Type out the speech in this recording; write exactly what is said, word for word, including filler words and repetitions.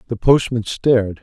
The postman stared.